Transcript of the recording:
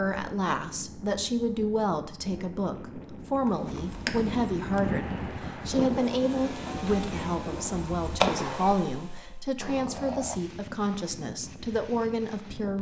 at last that she would do well to take a book. Formerly, when heavy-hearted, she had been able, with the help of some well-chosen volume, to transfer the seat of consciousness to the organ of pure